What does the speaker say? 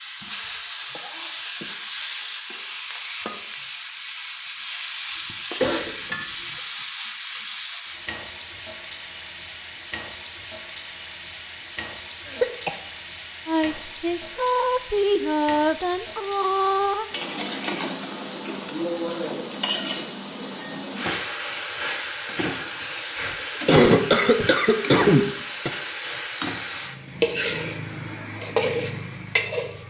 Life is happier than all.